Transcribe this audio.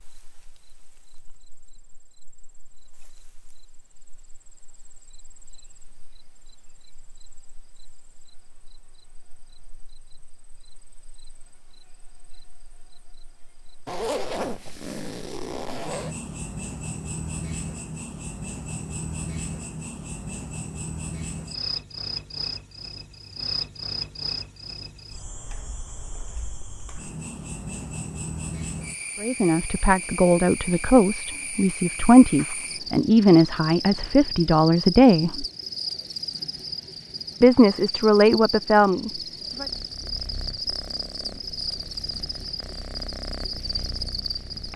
Brave enough to pack the gold out to the coast, receive $20 and even as high as $50 a day. Business is to relate what befell me.